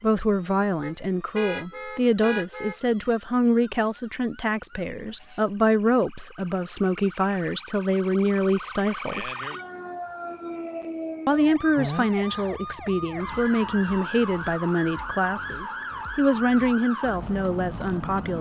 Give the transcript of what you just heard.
Both were violent and cruel. Theodotus is said to have hung recalcitrant taxpayers up by ropes above smoky fires till they were nearly stifled. While the emperor's financial expedients were making him hated by the moneyed classes, he was rendering himself no less unpopular